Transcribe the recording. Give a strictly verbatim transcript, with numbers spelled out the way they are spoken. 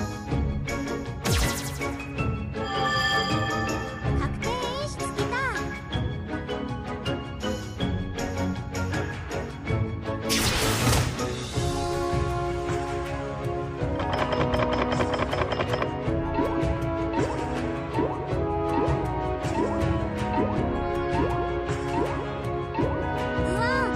(no speech)